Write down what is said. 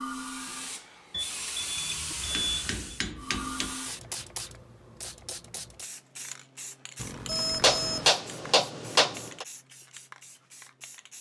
(no speech)